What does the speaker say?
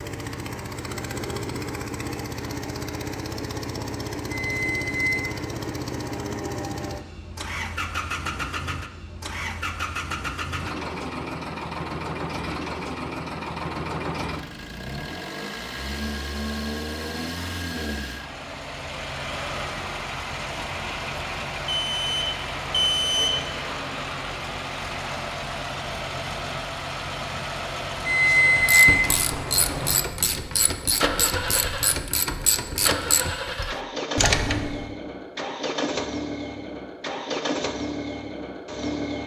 (no speech)